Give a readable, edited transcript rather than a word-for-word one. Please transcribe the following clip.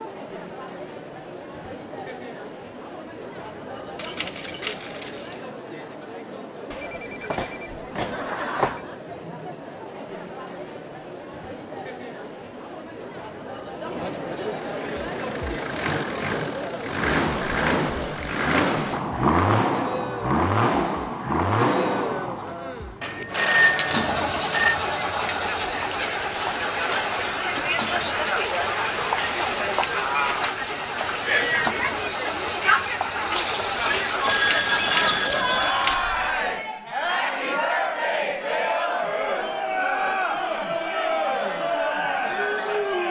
(no speech)